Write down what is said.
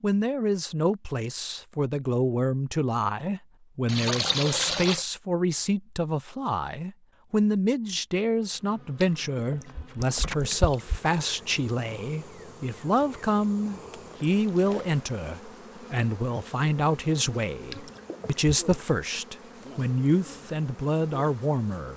When there is no place for the glowworm to lie, When there is no space for receipt of a fly, When the midge dares not venture, lest herself fast she lay, If Love come, he will enter, and will find out his way, Which is the first, when youth and blood are warmer.